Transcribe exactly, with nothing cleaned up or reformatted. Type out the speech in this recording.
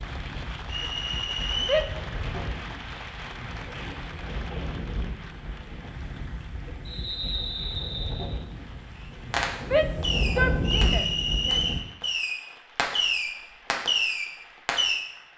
(no speech)